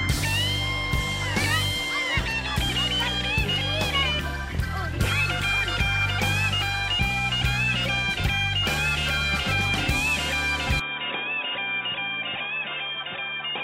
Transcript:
(no speech)